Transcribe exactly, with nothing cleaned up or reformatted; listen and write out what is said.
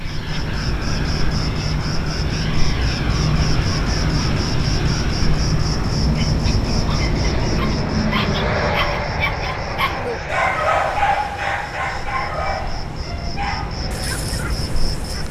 (no speech)